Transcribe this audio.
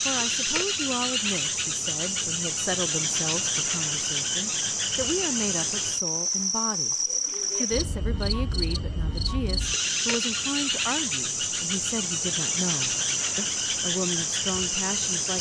For I suppose you all admit, he said, when he had settled themselves for conversation, that we are made up of soul and body. To this everybody agreed but Navigius, who was inclined to argue, and he said he did not know. A woman of strong passions like